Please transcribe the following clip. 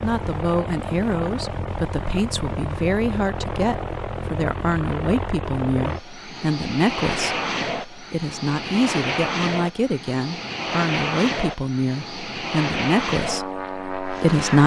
Not the bow and arrows, but the paints would be very hard to get, for there are no white people near. And the necklace. It is not easy to get one like it again. There are no white people near. And the necklace. It is not